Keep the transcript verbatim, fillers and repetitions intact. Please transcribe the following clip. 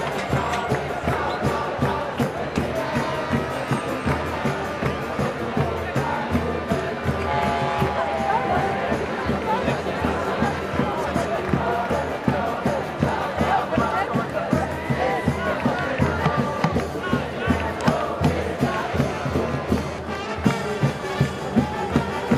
(no speech)